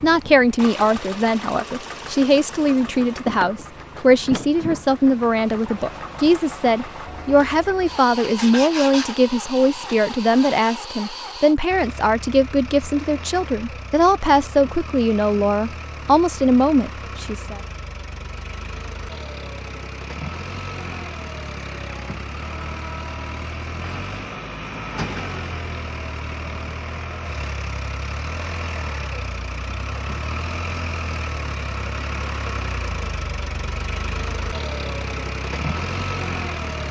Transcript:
Not caring to meet Arthur then, however, she hastily retreated to the house, where she seated herself in the veranda with a book. Jesus said, "Your heavenly Father is more willing to give his Holy Spirit to them that ask him than parents are to give good gifts unto their children." "It all passed so quickly, you know, Laura. Almost in a moment," she said.